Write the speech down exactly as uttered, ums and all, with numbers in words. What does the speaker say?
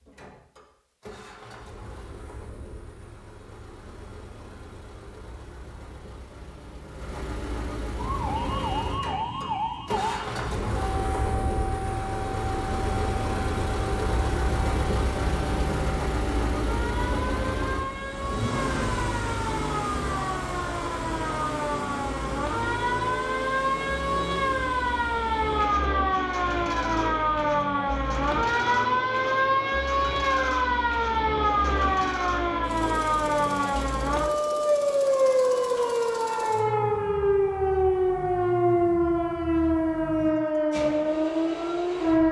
(no speech)